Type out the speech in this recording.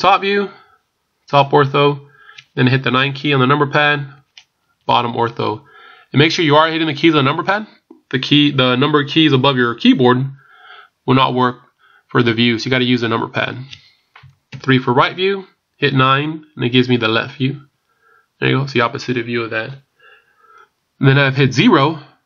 top view, top ortho, then hit the 9 key on the number pad, bottom ortho. And make sure you are hitting the keys on the number pad. The number keys above your keyboard will not work for the view, so you got to use the number pad. 3 for right view, hit 9, and it gives me the left view. There you go, it's the opposite view of that. And then I've hit 0